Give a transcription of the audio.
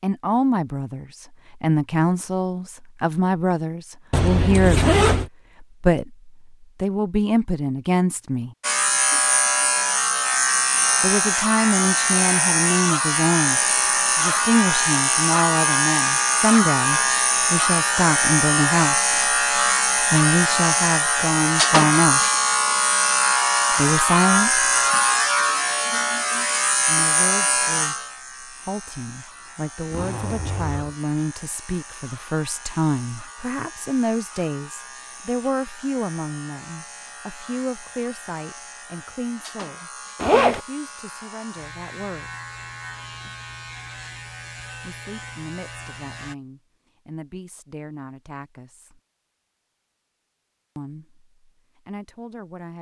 and all my brothers and the councils of my brothers will hear of it, but they will be impotent against me. There was a time when each man had a name of his own to distinguish him from all other men. Someday we shall stop and build a house, and we shall have gone far enough. They were silent, and their words were halting, like the words of a child learning to speak for the first time. Perhaps in those days there were a few among them, a few of clear sight and clean soul, who refused to surrender that word. We sleep in the midst of that ring, and the beasts dare not attack us. And I told her what I had